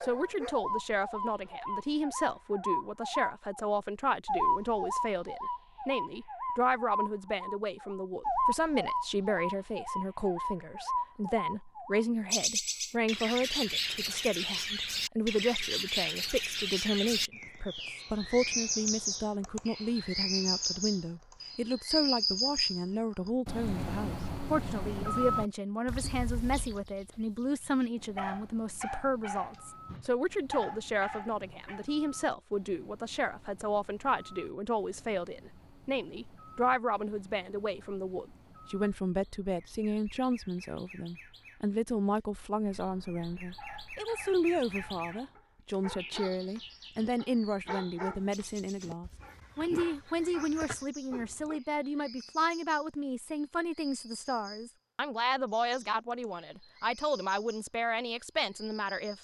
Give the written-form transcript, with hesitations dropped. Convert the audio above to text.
So Richard told the Sheriff of Nottingham that he himself would do what the Sheriff had so often tried to do and always failed in, namely, drive Robin Hood's band away from the wood. For some minutes she buried her face in her cold fingers, and then, raising her head, rang for her attendants with a steady hand, and with a gesture betraying a fixed determination of purpose. But unfortunately Mrs. Darling could not leave it hanging out the window. It looked so like the washing and lowered the whole tone of the house. Fortunately, as we have mentioned, one of his hands was messy with it, and he blew some on each of them with the most superb results. So Richard told the Sheriff of Nottingham that he himself would do what the Sheriff had so often tried to do and always failed in, namely, drive Robin Hood's band away from the wood. She went from bed to bed, singing enchantments over them, and little Michael flung his arms around her. "It will soon be over, Father," John said cheerily, and then in rushed Wendy with the medicine in a glass. Wendy, when you are sleeping in your silly bed, you might be flying about with me, saying funny things to the stars. I'm glad the boy has got what he wanted. I told him I wouldn't spare any expense in the matter if